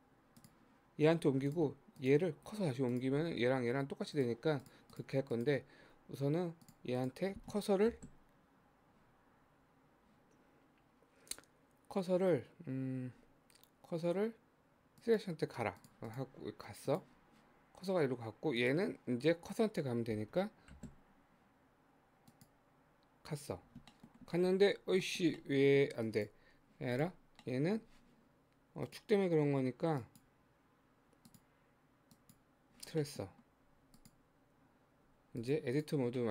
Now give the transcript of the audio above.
얘한테 옮기고 얘를 커서 다시 옮기면 얘랑 똑같이 되니까 그렇게 할 건데, 우선은 얘한테 커서를 슬래시한테 가라 하고 갔어. 커서가 이리로 갔고, 얘는 이제 커서한테 가면 되니까 갔어. 갔는데 어이씨 왜 안돼? 얘라 얘는 축 때문에 그런 거니까 틀었어. 이제 에디터 모드